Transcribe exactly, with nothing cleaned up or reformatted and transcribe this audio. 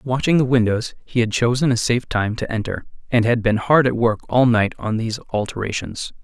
Watching the windows, he had chosen a safe time to enter, and had been hard at work all night on these alterations.